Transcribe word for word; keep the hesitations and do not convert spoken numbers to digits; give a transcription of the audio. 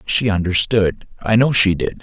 She understood. I know she did.